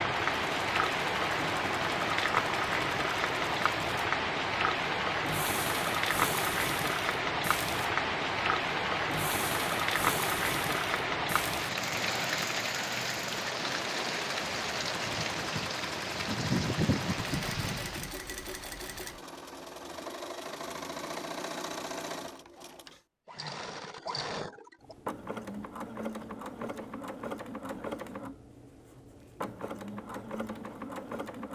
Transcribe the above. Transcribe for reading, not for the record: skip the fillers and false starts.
(no speech)